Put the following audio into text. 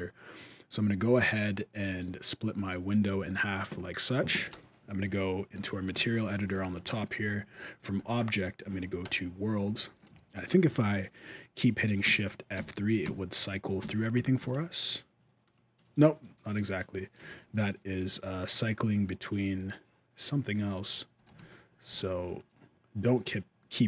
So I'm going to go ahead and split my window in half like such. I'm going to go into our material editor on the top here. From object, I'm going to go to world. And I think if I keep hitting Shift F3, it would cycle through everything for us. Nope, not exactly. That is cycling between something else. So don't keep